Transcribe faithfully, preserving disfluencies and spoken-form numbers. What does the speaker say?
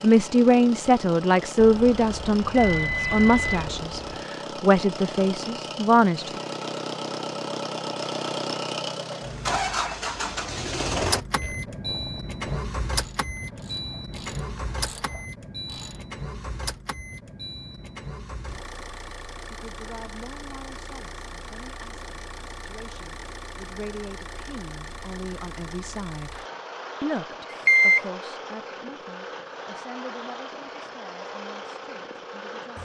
Misty rain settled like silvery dust on clothes, on mustaches, wetted the faces, varnished. Radiated pain only on every side. He looked, of course, at nothing, ascended the level flight of stairs and went straight into the